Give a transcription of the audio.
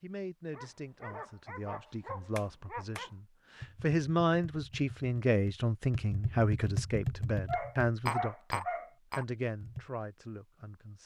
He made no distinct answer to the Archdeacon's last proposition, for his mind was chiefly engaged on thinking how he could escape to bed, hands with the doctor, and again tried to look unconcerned.